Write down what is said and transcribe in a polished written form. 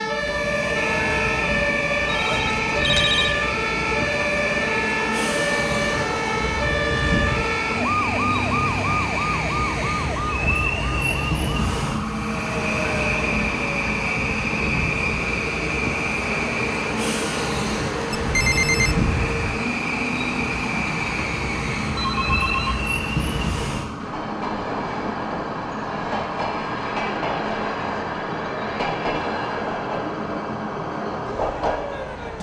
(no speech)